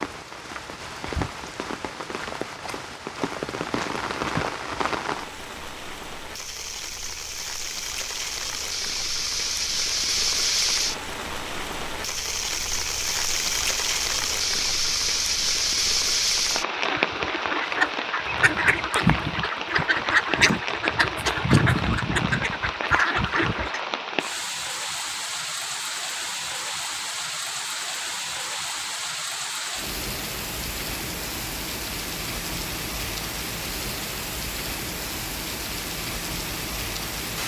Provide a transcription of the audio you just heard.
(no speech)